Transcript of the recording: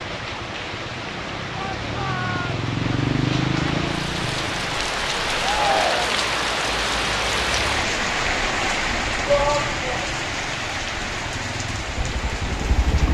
(no speech)